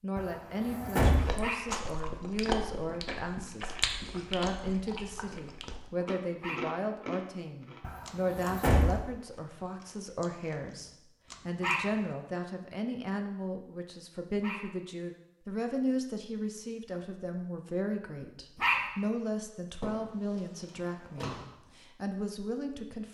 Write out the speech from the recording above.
nor let any flesh of horses or of mules or of asses be brought into the city, whether they be wild or tame, nor that of leopards or foxes or hares, and in general that of any animal which is forbidden for the Jew. The revenues that he received out of them were very great, no less than 12 millions of drachmae, and was willing to confirm